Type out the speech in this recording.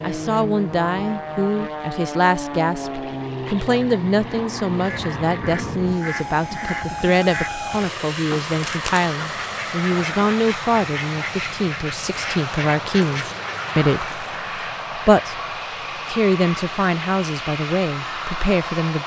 I saw one die who, at his last gasp, complained of nothing so much as that destiny was about to cut the thread of a chronicle he was then compiling, when he was gone no farther than the 15th or 16th of Archenes. But carry them to fine houses by the way, prepare for them the